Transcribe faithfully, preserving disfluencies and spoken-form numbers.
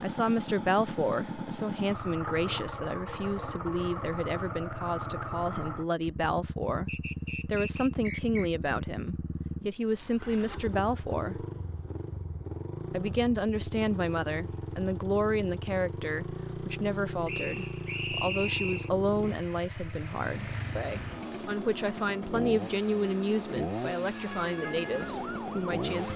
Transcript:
I saw Mister Balfour, so handsome and gracious that I refused to believe there had ever been cause to call him Bloody Balfour. There was something kingly about him, yet he was simply Mister Balfour. I began to understand my mother, and the glory in the character, which never faltered, although she was alone and life had been hard, way, on which I find plenty of genuine amusement by electrifying the natives, whom I chanced